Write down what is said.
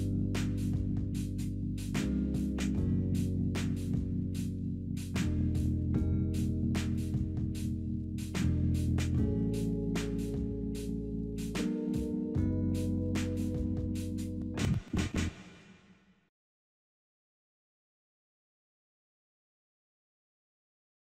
(no speech)